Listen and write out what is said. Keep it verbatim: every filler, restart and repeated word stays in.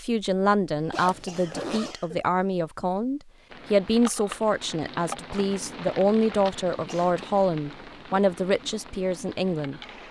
refuge in London after the defeat of the army of Conde. He had been so fortunate as to please the only daughter of Lord Holland, one of the richest peers in England,